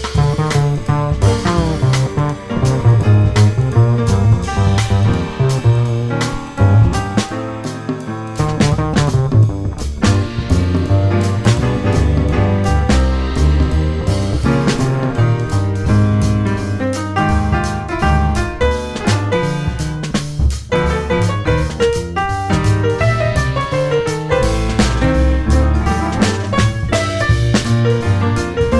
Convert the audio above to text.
(no speech)